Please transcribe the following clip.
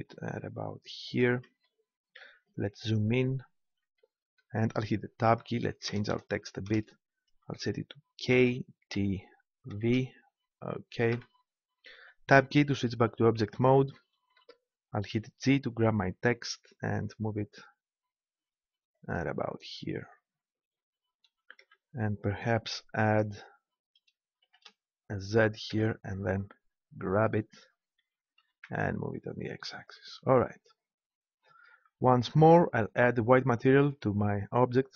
at about here. Let's zoom in, and I'll hit the tab key. Let's change our text a bit. I'll set it to KTV. Okay. Tab key to switch back to object mode. I'll hit G to grab my text and move it at about here. And perhaps add a Z here and then grab it and move it on the x-axis. Alright. Once more, I'll add the white material to my object